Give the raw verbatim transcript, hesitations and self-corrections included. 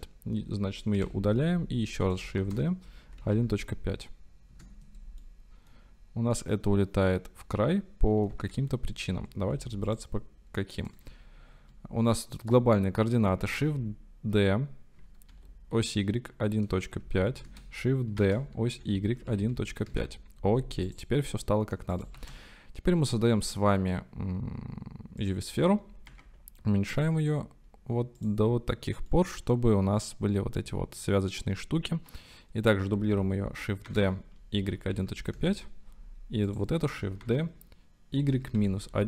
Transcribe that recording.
Значит, мы ее удаляем и еще раз Shift-D, один точка пять. У нас это улетает в край по каким-то причинам. Давайте разбираться по каким. У нас тут глобальные координаты Shift-D, ось Y один точка пять, Shift-D, ось Y один точка пять. Окей, теперь все стало как надо. Теперь мы создаем с вами ю ви-сферу, уменьшаем ее вот до вот таких пор, чтобы у нас были вот эти вот связочные штуки. И также дублируем ее Shift-D, Y один точка пять. И вот это Shift-D, Y минус один.